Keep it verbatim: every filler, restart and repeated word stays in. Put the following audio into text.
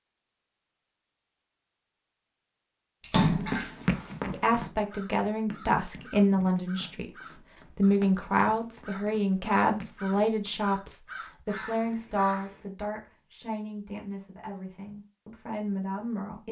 the aspect of gathering dusk in the London streets, the moving crowds, the hurrying cabs, the lighted shops, the flaring stalls, the dark shining dampness of everything. Old friend Madame Merle